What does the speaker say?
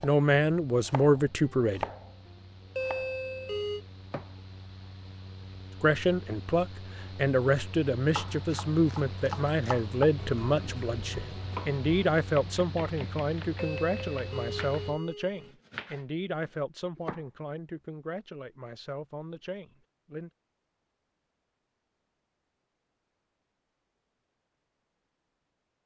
No man was more vituperated. Aggression and pluck, and arrested a mischievous movement that might have led to much bloodshed. Indeed, I felt somewhat inclined to congratulate myself on the change.